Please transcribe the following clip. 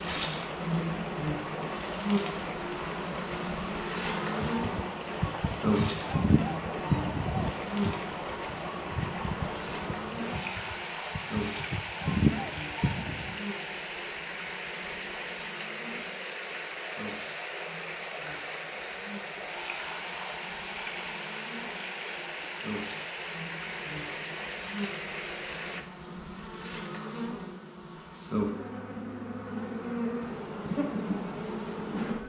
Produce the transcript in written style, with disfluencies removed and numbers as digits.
(no speech)